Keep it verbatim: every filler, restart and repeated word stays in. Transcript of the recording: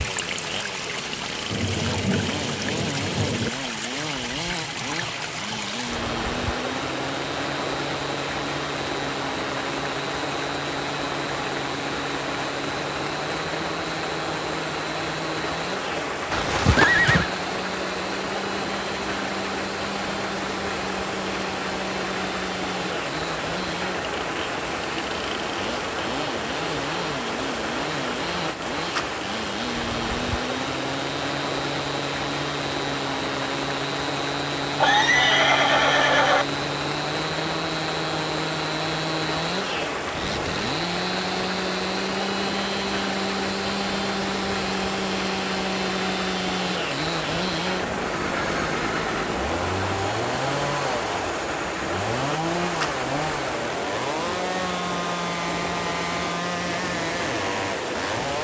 (no speech)